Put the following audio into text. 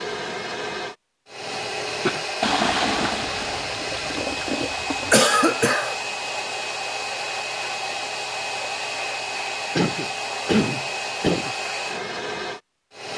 (no speech)